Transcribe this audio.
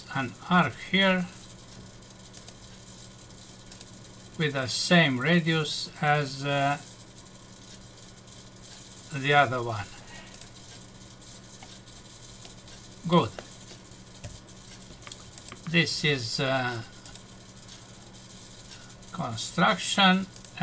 an arc here with the same radius as the other one. Good. This is construction.